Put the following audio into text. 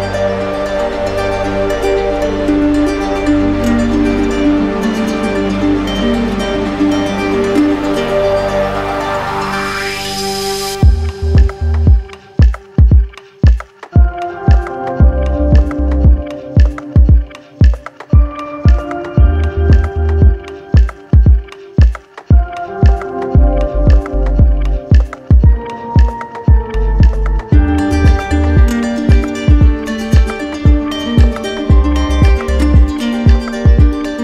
(no speech)